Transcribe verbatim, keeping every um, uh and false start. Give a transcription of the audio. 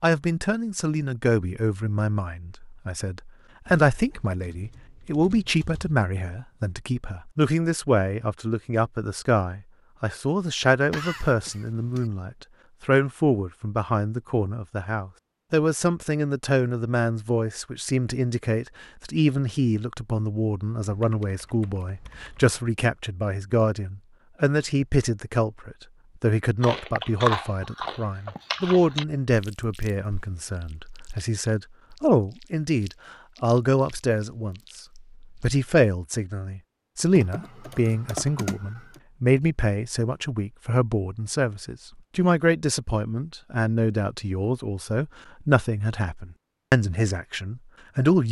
"I have been turning Selina Goby over in my mind," I said, "and I think, my lady, it will be cheaper to marry her than to keep her." Looking this way, after looking up at the sky, I saw the shadow of a person in the moonlight thrown forward from behind the corner of the house. There was something in the tone of the man's voice which seemed to indicate that even he looked upon the warden as a runaway schoolboy, just recaptured by his guardian, and that he pitied the culprit, though he could not but be horrified at the crime. The warden endeavoured to appear unconcerned, as he said, "Oh, indeed, I'll go upstairs at once." But he failed signally. Selina, being a single woman, made me pay so much a week for her board and services. To my great disappointment, and no doubt to yours also, nothing had happened. And in his action, and all